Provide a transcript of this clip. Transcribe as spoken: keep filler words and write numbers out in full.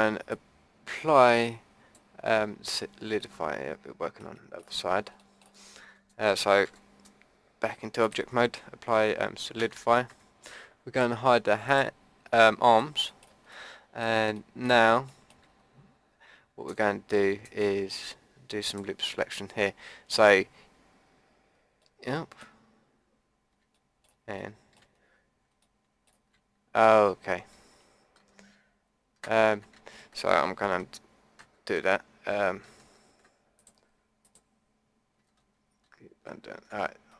and apply um, solidify. I've been working on the other side. Uh, so back into object mode, apply um, solidify. We're going to hide the hat um, arms, and now what we're going to do is do some lip selection here. So yep, and oh, okay. Um, so I'm going to do that. Um, Alright,